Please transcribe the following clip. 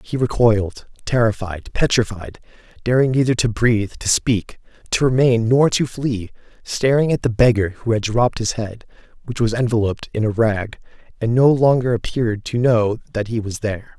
He recoiled, terrified, petrified, daring neither to breathe, to speak, to remain, nor to flee, staring at the beggar who had dropped his head, which was enveloped in a rag, and no longer appeared to know that he was there.